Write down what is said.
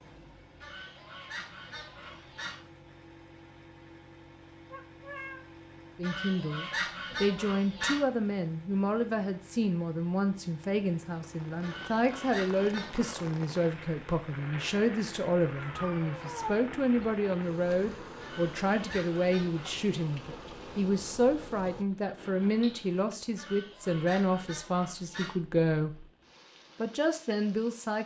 In Kindle, they joined two other men whom Oliver had seen more than once in Fagin's house in London. Sykes had a loaded pistol in his overcoat pocket, and he showed this to Oliver and told him if he spoke to anybody on the road or tried to get away, he would shoot him with it. He was so frightened that for a minute he lost his wits and ran off as fast as he could go. But just then Bill Sykes